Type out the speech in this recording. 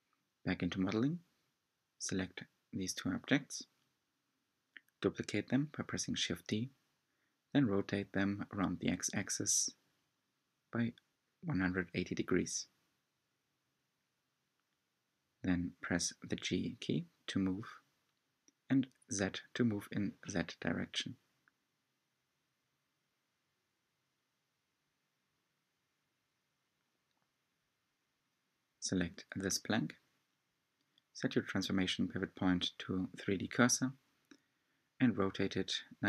Back into modeling, select these two objects, duplicate them by pressing Shift-D, then rotate them around the x-axis by 180 degrees. Then press the G key to move and Z to move in Z direction. Select this plank, set your transformation pivot point to 3D cursor and rotate it